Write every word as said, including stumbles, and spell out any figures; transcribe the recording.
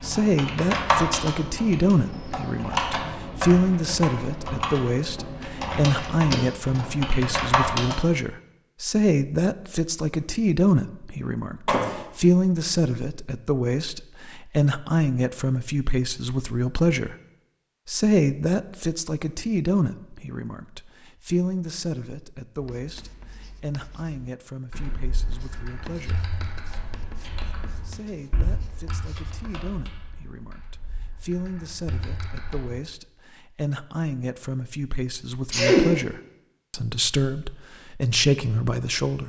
"Say, that fits like a T, don't it?" he remarked, feeling the set of it at the waist and eyeing it from a few paces with real pleasure. "Say, that fits like a T, don't it?" he remarked, feeling the set of it at the waist and eyeing it from a few paces with real pleasure. "Say, that fits like a T, don't it?" he remarked, feeling the set of it at the waist and eyeing it from a few paces with real pleasure. "Say, that fits like a T, don't it?" he remarked, feeling the set of it at the waist and eyeing it from a few paces with real pleasure. Undisturbed and shaking her by the shoulder.